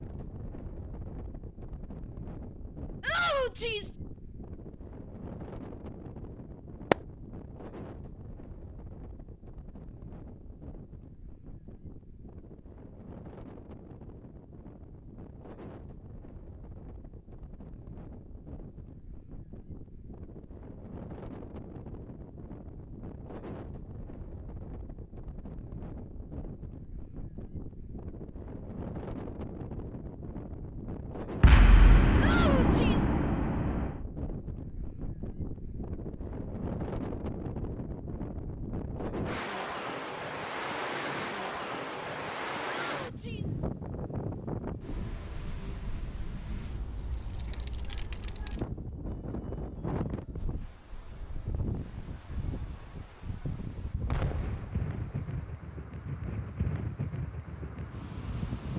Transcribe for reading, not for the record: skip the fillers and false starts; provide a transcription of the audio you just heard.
Oh, jeez! Oh, jeez! Oh, jeez!